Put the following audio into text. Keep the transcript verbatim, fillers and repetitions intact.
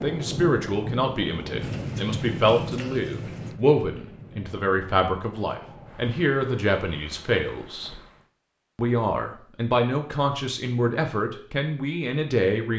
Things spiritual cannot be imitated. They must be felt and lived, woven into the very fabric of life. And here the Japanese fails. We are, and by no conscious inward effort can we in a day reach